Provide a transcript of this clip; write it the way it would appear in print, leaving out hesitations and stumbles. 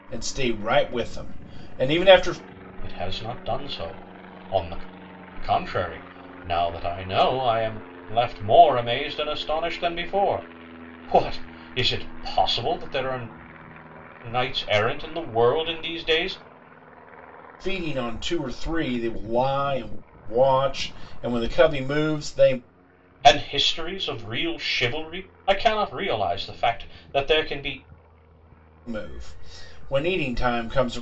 and stay right with them. And even after... It has not done so. On the contrary, now that I know, I am left more amazed and astonished than before. What? Is it possible that there are knights-errant in the world in these days? Feeding on 2 or 3, they will lie and watch, and when the covey moves, they... And histories of real chivalry? I cannot realize the fact that there can be... Move. When eating time comes